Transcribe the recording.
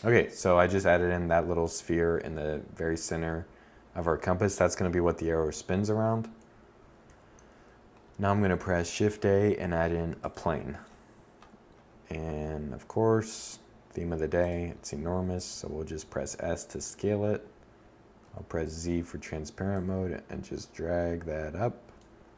Okay, so I just added in that little sphere in the very center of our compass. That's going to be what the arrow spins around. Now I'm going to press Shift-A and add in a plane. And of course, theme of the day, it's enormous, so we'll just press S to scale it. I'll press Z for transparent mode and just drag that up.